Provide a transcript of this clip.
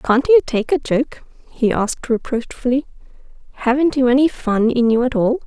"Can't you take a joke?" he asked reproachfully. "Haven't you any fun in you at all?"